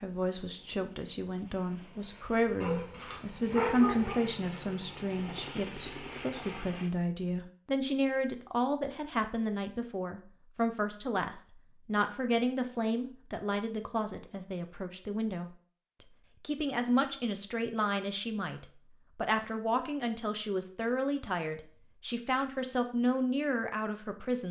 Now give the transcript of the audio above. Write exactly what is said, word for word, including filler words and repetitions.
Her voice was choked as she went on, was quavering, as with the contemplation of some strange, yet closely present idea. Then she narrated all that had happened the night before, from first to last, not forgetting the flame that lighted the closet as they approached the window. Keeping as much in a straight line as she might, but after walking until she was thoroughly tired, she found herself no nearer out of her prison